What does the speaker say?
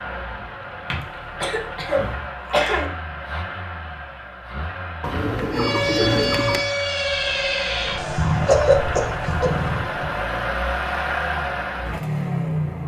(no speech)